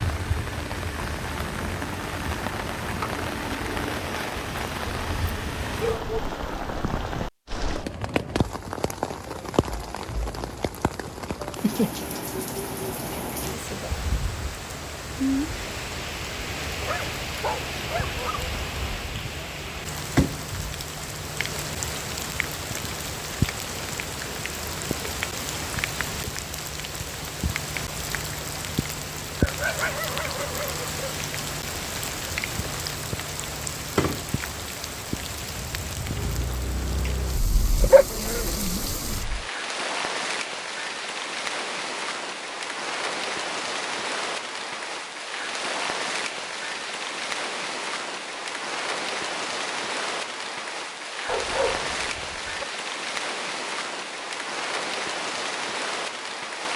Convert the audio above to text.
(no speech)